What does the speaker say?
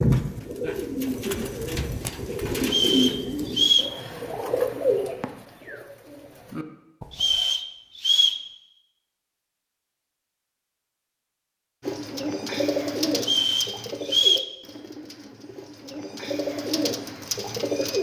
(no speech)